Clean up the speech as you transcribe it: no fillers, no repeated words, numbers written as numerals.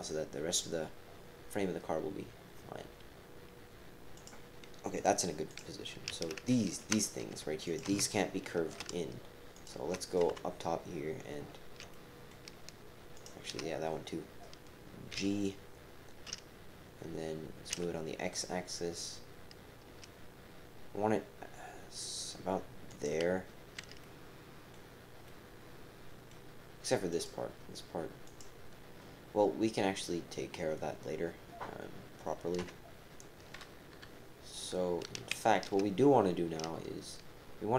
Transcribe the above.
so that the rest of the frame of the car will be fine. Okay, that's in a good position. So these things right here, these can't be curved in. So let's go up top here and actually, yeah, that one too. G, and then let's move it on the x-axis. I want it about there, except for this part. Well, we can actually take care of that later properly. So in fact, what we do want to do now is